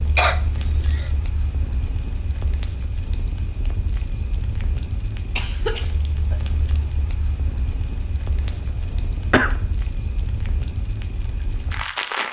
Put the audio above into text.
(no speech)